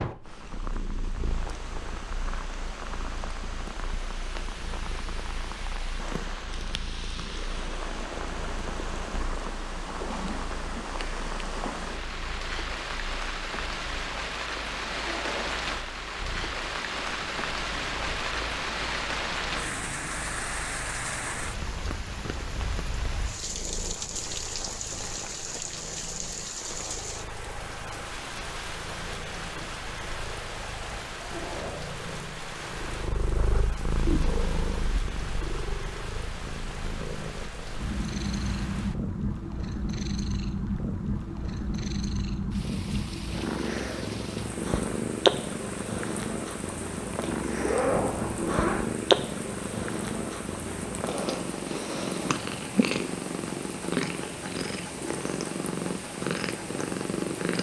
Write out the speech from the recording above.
(no speech)